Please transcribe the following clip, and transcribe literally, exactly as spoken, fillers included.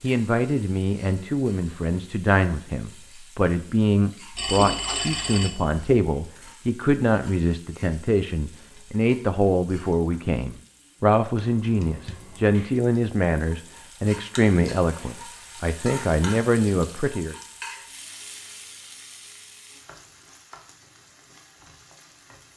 He invited me and two women friends to dine with him, but it being brought too soon upon table, he could not resist the temptation, and ate the whole before we came. Ralph was ingenious, genteel in his manners, and extremely eloquent. I think I never knew a prettier.